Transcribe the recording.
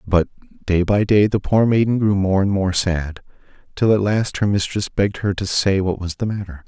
But day by day the poor maiden grew more and more sad, till at last her mistress begged her to say what was the matter.